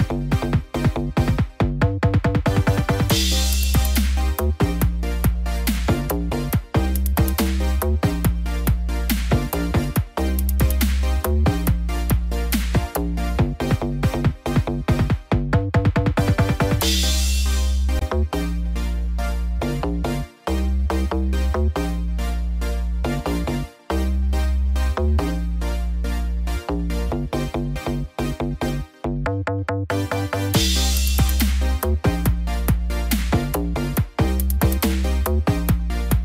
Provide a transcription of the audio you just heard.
(no speech)